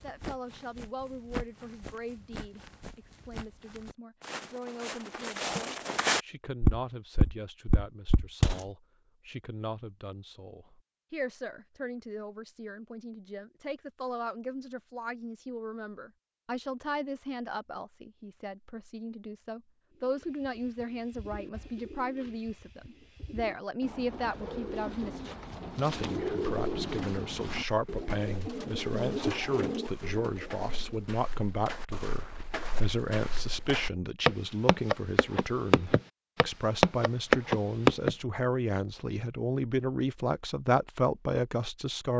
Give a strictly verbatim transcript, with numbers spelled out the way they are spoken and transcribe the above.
That fellow shall be well rewarded for his brave deed, exclaimed Mister Dinsmore, throwing open the door. She could not have said yes to that, Mister Saul. She could not have done so. Here, sir, turning to the overseer and pointing to Jim, take the fellow out and give him such a flogging as he will remember. I shall tie this hand up, Elsie, he said, proceeding to do so. Those who do not use their hands aright must be deprived of the use of them. There, let me see if that will keep it out of mischief. Nothing had perhaps given her so sharp a pang as her aunt's assurance that George Voss would not come back to her, as her aunt's suspicion that she was looking for his return, expressed by Mister Jones as to Harry Annesley, had only been a reflex of that felt by Augustus Scarborough.